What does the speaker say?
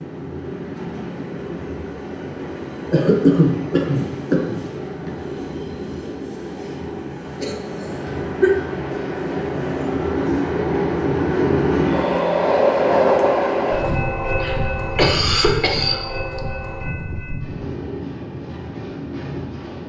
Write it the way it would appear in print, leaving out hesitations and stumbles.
(no speech)